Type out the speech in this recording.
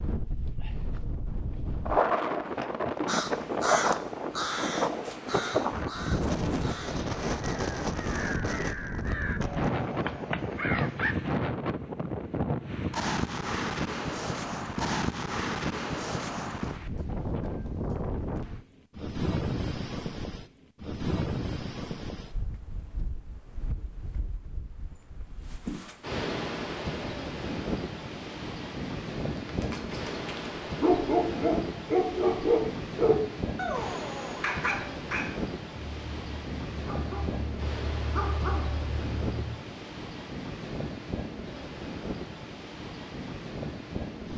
(no speech)